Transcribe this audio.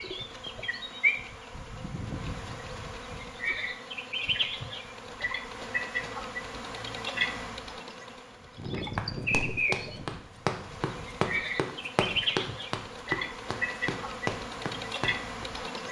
(no speech)